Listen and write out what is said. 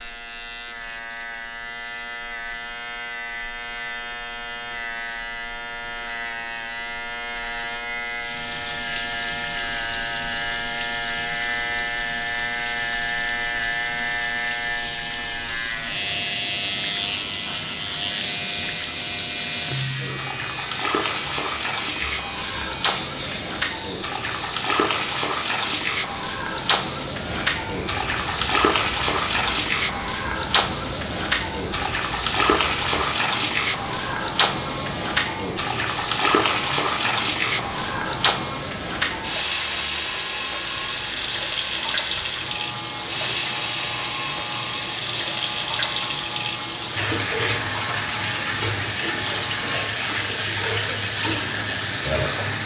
(no speech)